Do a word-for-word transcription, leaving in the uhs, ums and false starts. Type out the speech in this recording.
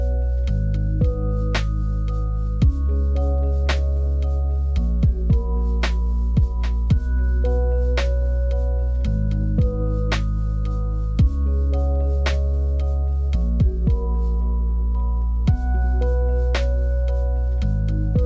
(no speech)